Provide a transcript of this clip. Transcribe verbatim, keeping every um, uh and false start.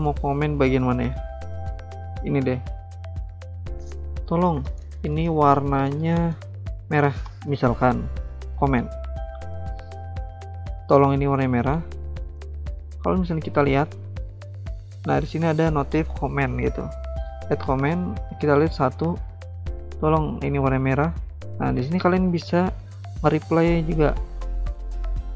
Mau komen bagian mana ya? Ini deh. Tolong, ini warnanya merah, misalkan. Komen. Tolong ini warna merah. Kalau misalnya kita lihat, nah di sini ada notif komen gitu. Add comment, kita lihat satu. Tolong ini warna merah. Nah di sini kalian bisa nge-reply juga.